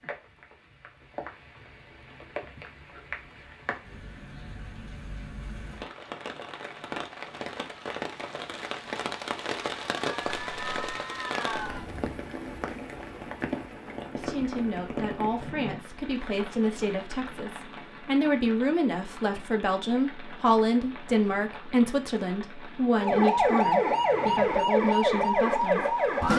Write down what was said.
To note that all France could be placed in the state of Texas, and there would be room enough left for Belgium, Holland, Denmark, and Switzerland, one in each corner, because their old notions and customs.